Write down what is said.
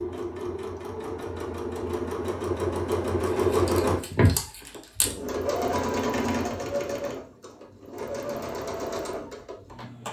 (no speech)